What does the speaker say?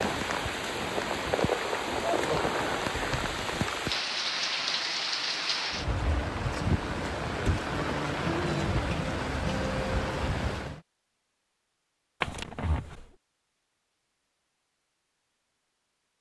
(no speech)